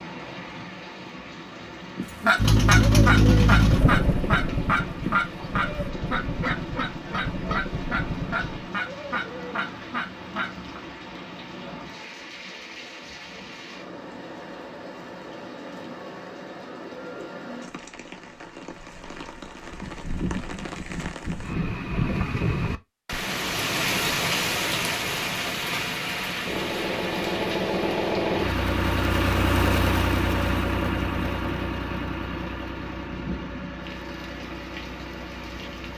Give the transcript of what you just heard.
(no speech)